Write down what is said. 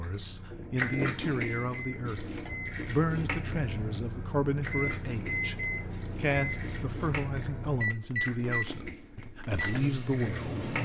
in the interior of the earth, burns the treasures of the Carboniferous age, casts the fertilizing elements into the ocean, and leaves the world